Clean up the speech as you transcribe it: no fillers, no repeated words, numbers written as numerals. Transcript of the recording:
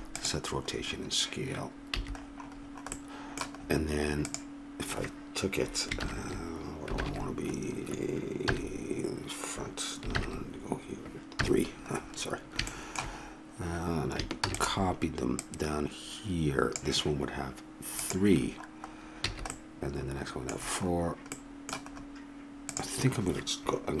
set the rotation and scale. And then if I took it, what do I want to be? Front, go here, 3, sorry. And I copied them down here. This one would have 3. And then the next one would have 4. I think I'm going